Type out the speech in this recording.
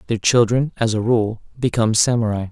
Their children, as a rule, become samurai.